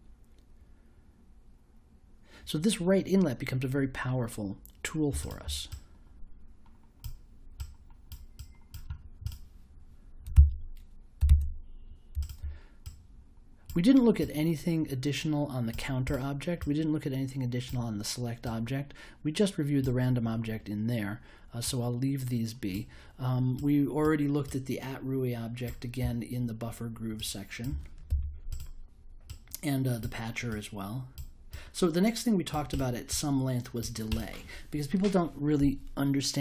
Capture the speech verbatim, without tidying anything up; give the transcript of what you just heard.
So this right inlet becomes a very powerful tool for us. We didn't look at anything additional on the counter object. We didn't look at anything additional on the select object. We just reviewed the random object in there, uh, so I'll leave these be. Um, we already looked at the at R U I object again in the buffer groove section, and uh, the patcher as well. So the next thing we talked about at some length was delay, because people don't really understand